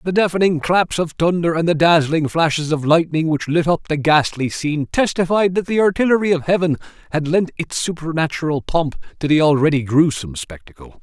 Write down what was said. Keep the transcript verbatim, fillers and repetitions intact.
The deafening claps of thunder and the dazzling flashes of lightning which lit up the ghastly scene testified that the artillery of heaven had lent its supernatural pomp to the already gruesome spectacle.